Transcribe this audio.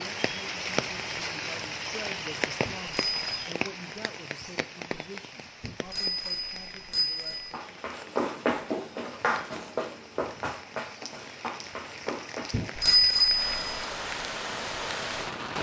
What you had was the slumps, and what you got was a state of composition, often quite tragic and direct but persistent.